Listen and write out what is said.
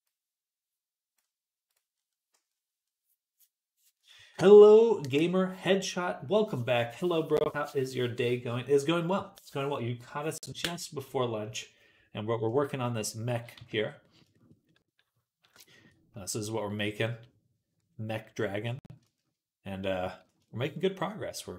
Hello, Gamer Headshot. Welcome back. Hello, bro. How is your day going? It's going well. It's going well. You caught us just before lunch, and we're working on this mech here. This is what we're making. Mech Dragon. And we're making good progress. We're